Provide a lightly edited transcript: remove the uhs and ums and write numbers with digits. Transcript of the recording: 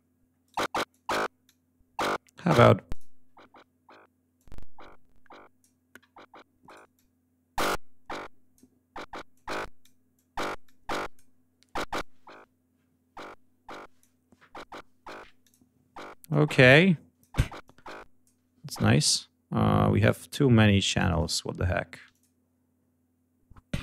How about okay. That's nice. We have too many channels. What the heck?